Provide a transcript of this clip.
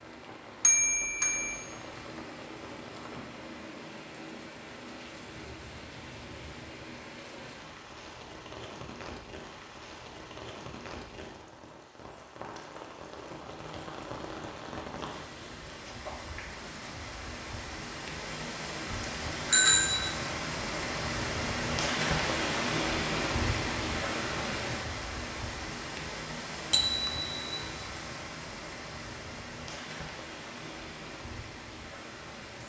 (no speech)